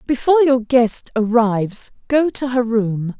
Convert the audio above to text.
Before your guest arrives, go to her room.